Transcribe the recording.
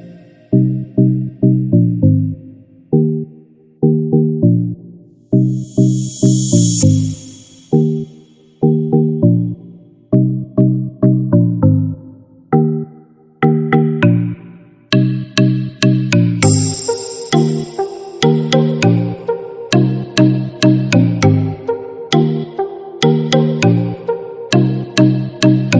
(no speech)